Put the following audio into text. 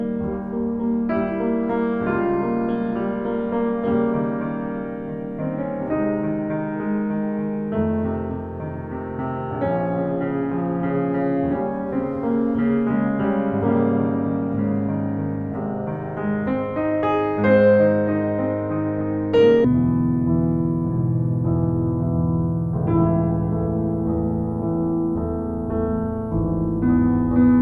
(no speech)